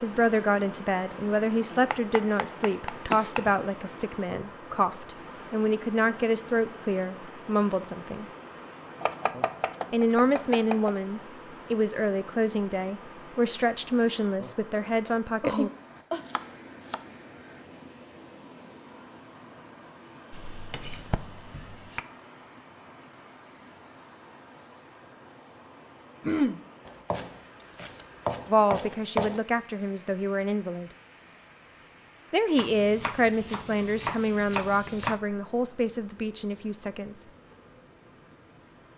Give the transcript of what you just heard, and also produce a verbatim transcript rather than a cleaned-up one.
His brother got into bed, and whether he slept or did not sleep, tossed about like a sick man, coughed, and when he could not get his throat clear, mumbled something. An enormous man and woman, it was early closing day, were stretched motionless with their heads on pocket handkerchiefs. Wall because she would look after him as though he were an invalid. "There he is!" cried Missus Flanders, coming round the rock and covering the whole space of the beach in a few seconds.